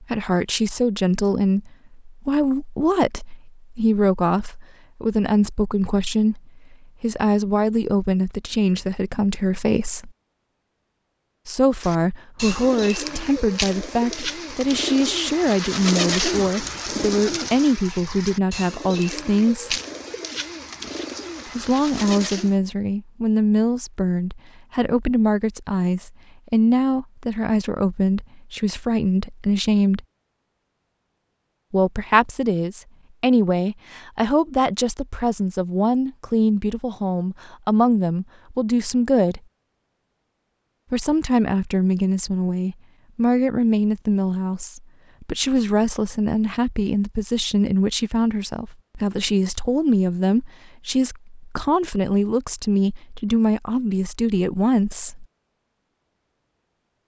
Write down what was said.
At heart she's so gentle and why, what?" he broke off, with an unspoken question, his eyes widely open at the change that had come to her face. So far, her horror is tempered by the fact that she is sure I didn't know before that there were any people who did not have all these things. Those long hours of misery, when the mills burned, had opened Margaret's eyes, and now that her eyes were opened, she was frightened and ashamed. "Well, perhaps it is. Anyway, I hope that just the presence of one clean, beautiful home among them will do some good." For some time after McGinnis went away, Margaret remained at the mill house, but she was restless and unhappy in the position in which she found herself. Now that she has told me of them, she confidently looks to me to do my obvious duty at once.